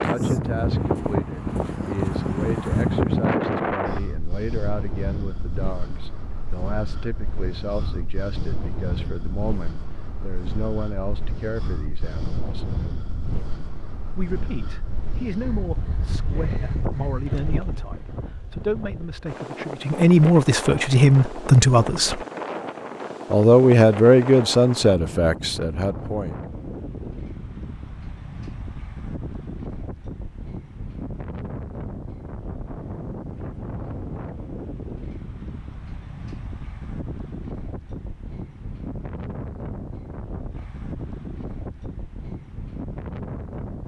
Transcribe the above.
Such a task completed, he is away to exercise his body and later out again with the dogs. The last typically self-suggested because for the moment there is no one else to care for these animals. We repeat, he is no more square morally than any other type, so don't make the mistake of attributing any more of this virtue to him than to others. Although we had very good sunset effects at Hut Point.